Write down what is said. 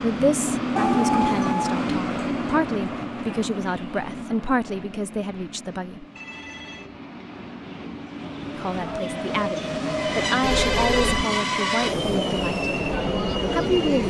With this, Matthew's companion stopped talking, partly because she was out of breath, and partly because they had reached the buggy. Call that place the Avenue, but I shall always call it the White Blue Delight. Have we really